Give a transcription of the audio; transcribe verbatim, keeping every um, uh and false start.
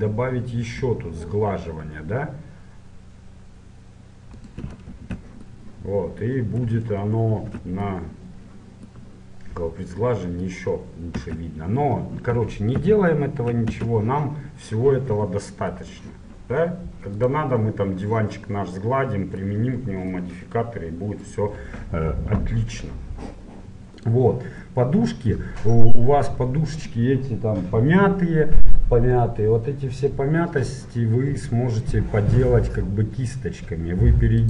Добавить еще тут сглаживание, да? Вот, и будет оно на при сглаживании еще лучше видно. Но, короче, не делаем этого ничего, нам всего этого достаточно. Да? Когда надо, мы там диванчик наш сгладим, применим к нему модификаторы, и будет все э, отлично. Вот, подушки, у, у вас подушечки эти там помятые, помятые, вот эти все помятости вы сможете поделать как бы кисточками. Вы перейдете